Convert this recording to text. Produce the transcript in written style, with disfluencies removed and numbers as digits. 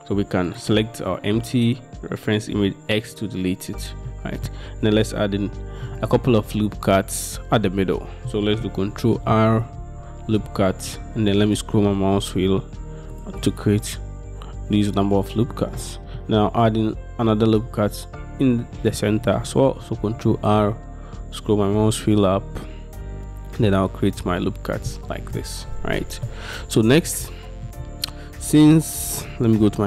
So we can select our empty reference image X to delete it, right? Now let's add in a couple of loop cuts at the middle. So let's do Ctrl R, loop cuts, and then let me scroll my mouse wheel to create these number of loop cuts. Now adding another loop cut in the center as well. So Ctrl R, scroll my mouse wheel up, and then I'll create my loop cuts like this, right? So next, let me go to my